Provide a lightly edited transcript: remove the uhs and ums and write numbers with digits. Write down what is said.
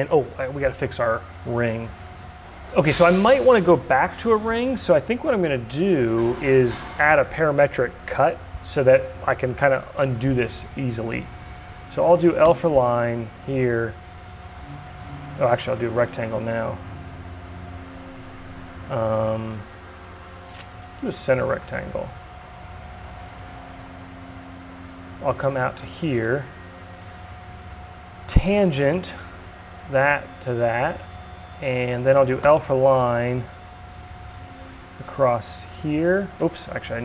And oh, we gotta fix our ring. Okay, so I might wanna go back to a ring. So I think what I'm gonna do is add a parametric cut so that I can kind of undo this easily. So I'll do L for line here. Oh, actually I'll do a rectangle now. Do a center rectangle. I'll come out to here. Tangent that to that, and then I'll do L for line across here. Oops, actually